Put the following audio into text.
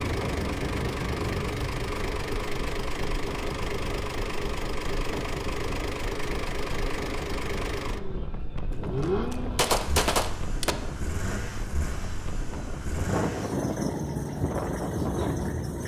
(no speech)